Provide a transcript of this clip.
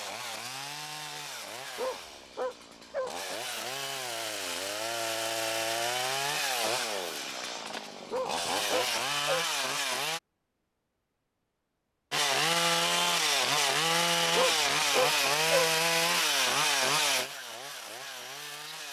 (no speech)